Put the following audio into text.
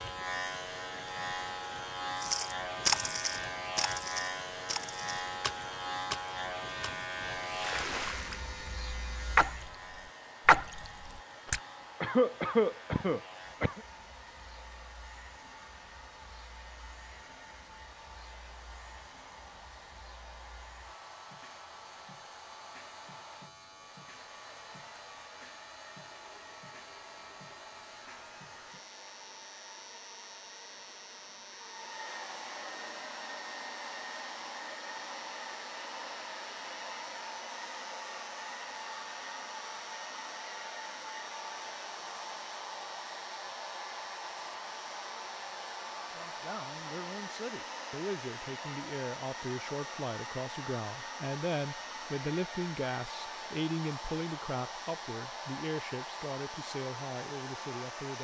Down their own city. The Lizard taking the air after a short flight across the ground, and then, with the lifting gas aiding in pulling the craft upward, the airship started to sail high over the city after a